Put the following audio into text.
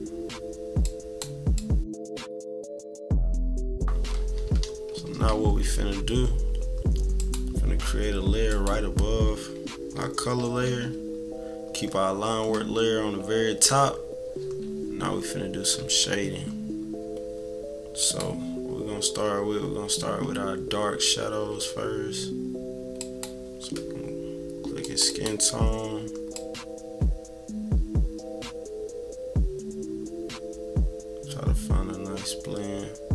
So now what we finna do, finna create a layer right above our color layer. Keep our line work layer on the very top. Now we finna do some shading. So we're gonna start with our dark shadows first. So click his skin tone. Try to find a nice blend.